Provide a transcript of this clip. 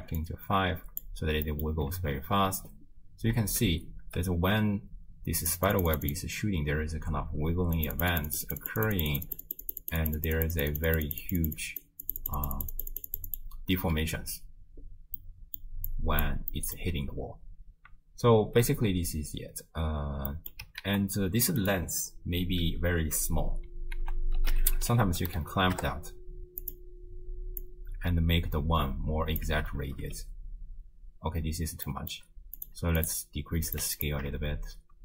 into 5 so that it wiggles very fast. So you can see that when this spider web is shooting, there is a kind of wiggling events occurring, and there is a very huge deformations when it's hitting the wall. So basically this is it. And this length may be very small. Sometimes you can clamp that and make the one more exaggerated. Okay, this is too much. So let's decrease the scale a little bit.